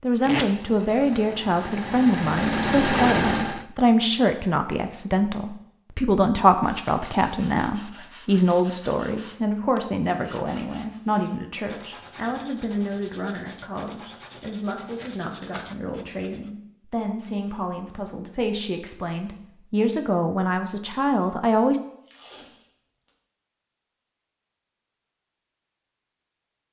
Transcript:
The resemblance to a very dear childhood friend of mine is so startling that I am sure it cannot be accidental. People don't talk much about the captain now. He's an old story, and of course they never go anywhere, not even to church. Alan had been a noted runner at college, and his muscles had not forgotten their old training. Then, seeing Pauline's puzzled face, she explained, "Years ago, when I was a child, I always